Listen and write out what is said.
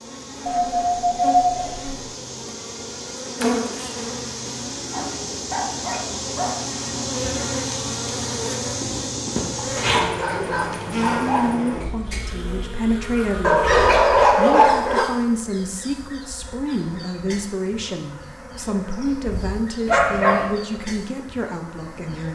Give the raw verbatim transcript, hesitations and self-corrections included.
Quantity which penetrate everyone. We have to find some secret spring of inspiration, some point of vantage from which you can get your outlook and your